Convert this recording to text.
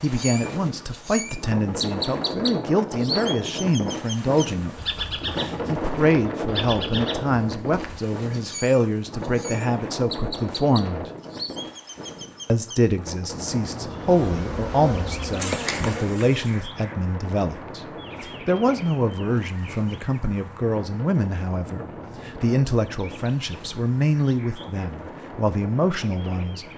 He began at once to fight the tendency, and felt very guilty and very ashamed for indulging it. He prayed for help, and at times wept over his failures to break the habit so quickly formed. As did exist ceased wholly, or almost so, as the relation with Edmund developed. There was no aversion from the company of girls and women, however. The intellectual friendships were mainly with them, while the emotional ones